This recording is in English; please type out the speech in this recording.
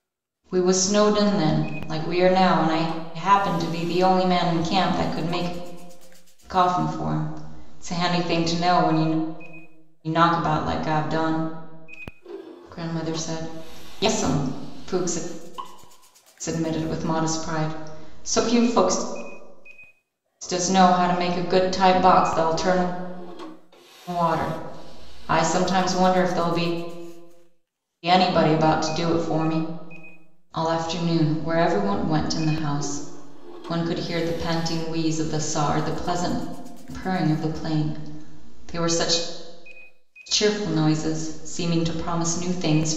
We was snowed in then, like we are now, and I happened to be the only man in camp that could make a coffin for him. It's a handy thing to know when you knock about like I've done. Grandmother said. Yes'm, Fuchs admitted with modest pride. So few folks just know how to make a good tight box that'll turn water. I sometimes wonder if there'll be anybody about to do it for me. All afternoon, where everyone went in the house, one could hear the panting wheeze of the saw or the pleasant purring of the plane. They were such cheerful noises, seeming to promise new things